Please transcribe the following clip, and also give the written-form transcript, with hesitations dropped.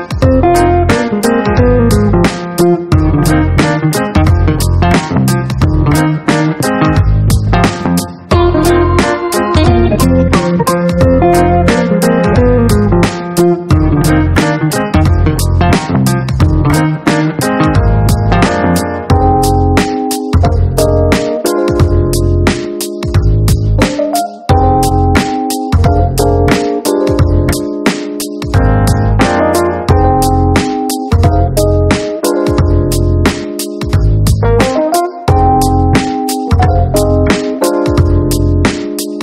(no speech)